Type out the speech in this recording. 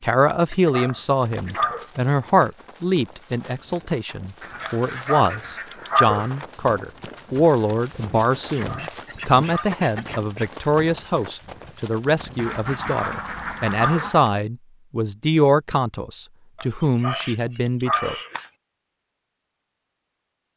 Kara of Helium saw him, and her heart leaped in exultation, for it was John Carter, warlord Barsoom, come at the head of a victorious host to the rescue of his daughter, and at his side was Dior Cantos, to whom she had been betrothed.